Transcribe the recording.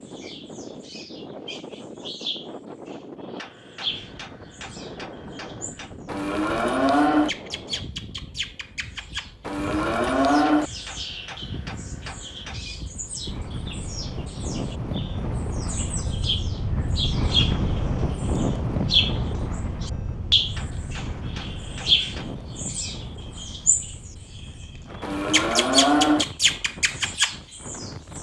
(no speech)